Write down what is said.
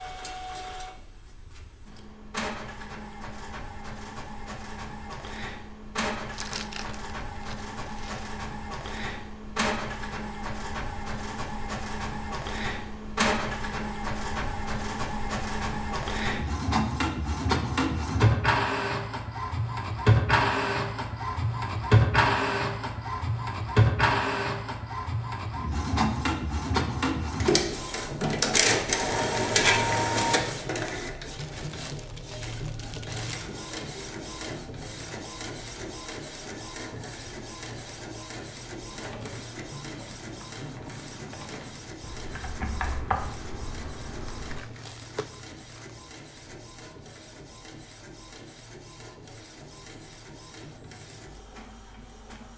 (no speech)